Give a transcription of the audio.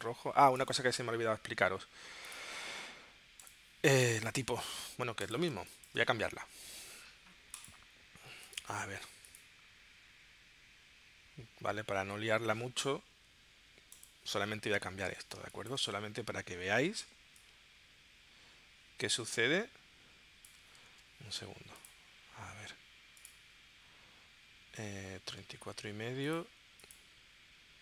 rojo. Ah, una cosa que se me ha olvidado explicaros. La tipo. Bueno, que es lo mismo. Voy a cambiarla. A ver. Vale, para no liarla mucho, solamente voy a cambiar esto, ¿de acuerdo? Solamente para que veáis qué sucede. Un segundo. A ver. 34,5.